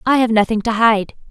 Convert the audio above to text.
I have nothing to hide.